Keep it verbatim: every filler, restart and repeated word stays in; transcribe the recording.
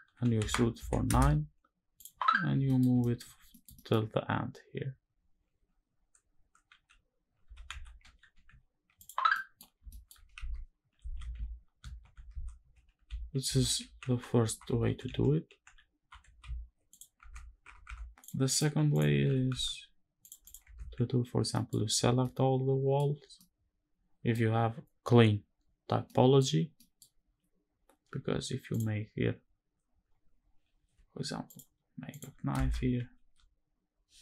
and you extrude for nine, and you move it till the end here. This is the first way to do it. The second way is to do, for example, you select all the walls if you have clean typology, because if you make here, for example, make a knife here,